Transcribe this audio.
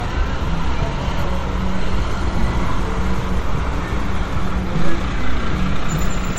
(no speech)